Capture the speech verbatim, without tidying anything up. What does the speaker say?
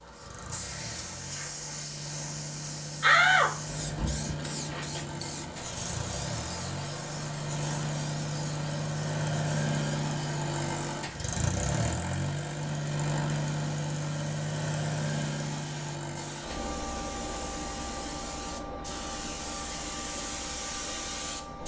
(no speech)